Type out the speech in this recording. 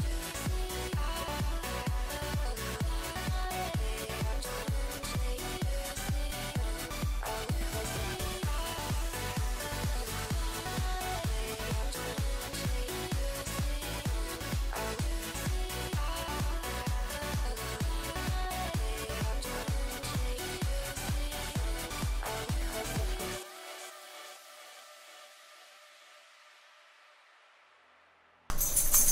(no speech)